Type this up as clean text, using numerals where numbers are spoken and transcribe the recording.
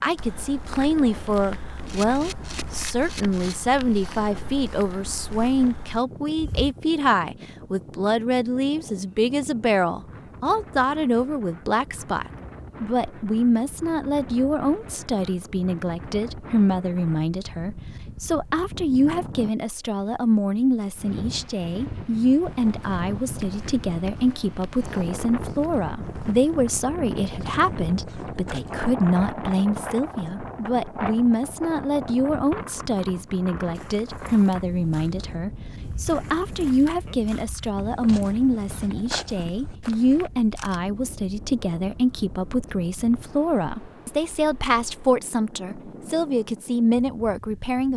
I could see plainly for, well, certainly 75 feet over swaying kelpweed 8 feet high, with blood-red leaves as big as a barrel, all dotted over with black spots. "But we must not let your own studies be neglected," her mother reminded her. "So after you have given Estrella a morning lesson each day, you and I will study together and keep up with Grace and Flora." They were sorry it had happened, but they could not blame Sylvia. "But we must not let your own studies be neglected," her mother reminded her. "So after you have given Estrella a morning lesson each day, you and I will study together and keep up with Grace and Flora." As they sailed past Fort Sumter, Sylvia could see men at work repairing the